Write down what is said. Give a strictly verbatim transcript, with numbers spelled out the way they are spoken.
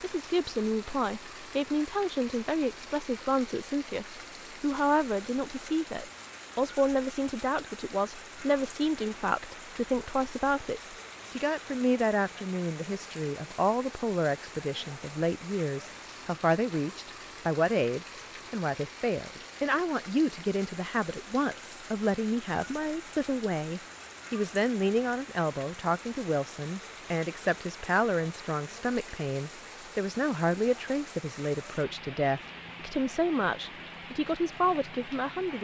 Missus Gibson, in reply, gave an intelligent and very expressive glance at Cynthia, who, however, did not perceive it. Osborne never seemed to doubt what it was, never seemed, in fact, to think twice about it. He got from me that afternoon the history of all the polar expeditions of late years, how far they reached, by what aids, and why they failed. And I want you to get into the habit at once of letting me have my little way. He was then leaning on an elbow, talking to Wilson, and except his pallor and strong stomach pains, there was now hardly a trace of his late approach to death. It liked him so much that he got his father to give him a hundred